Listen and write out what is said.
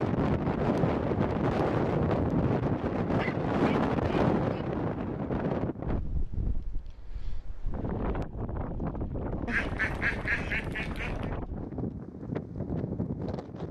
(no speech)